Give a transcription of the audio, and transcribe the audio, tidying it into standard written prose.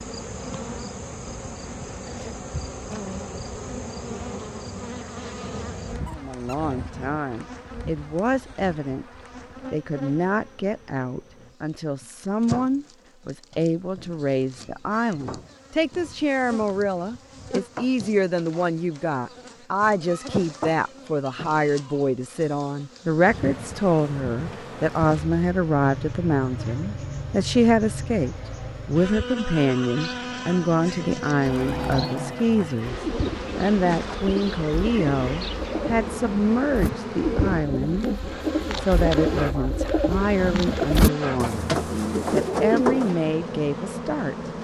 A long time. It was evident they could not get out until someone was able to raise the island. Take this chair, Marilla. It's easier than the one you've got. I just keep that for the hired boy to sit on. The records told her that Ozma had arrived at the mountain, that she had escaped with her companion and gone to the island of the Skeezers, and that Queen Cleo had submerged the island so that it was entirely underwater, that every maid gave a start.